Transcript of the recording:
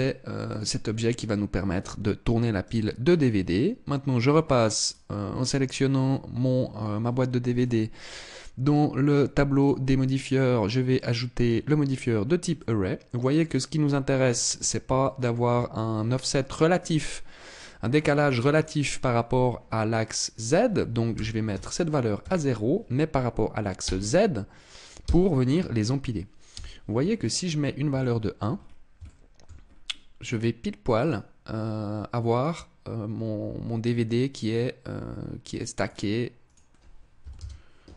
cet objet qui va nous permettre de tourner la pile de DVD. Maintenant je repasse en sélectionnant ma boîte de DVD. Dans le tableau des modifieurs, je vais ajouter le modifieur de type Array. Vous voyez que ce qui nous intéresse, c'est pas d'avoir un offset relatif, un décalage relatif par rapport à l'axe Z. Donc je vais mettre cette valeur à 0, mais par rapport à l'axe Z pour venir les empiler. Vous voyez que si je mets une valeur de 1, je vais pile poil avoir mon DVD qui est stacké